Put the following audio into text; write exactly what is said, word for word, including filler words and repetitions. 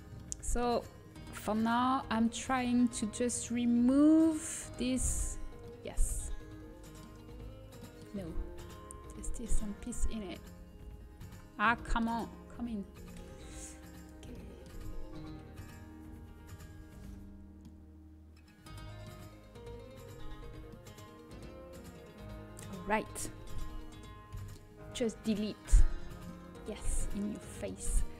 So for now, I'm trying to just remove this. Yes. No. There's still some piece in it. Ah, come on. Come in. Okay. All right. Just delete. Yes, in your face.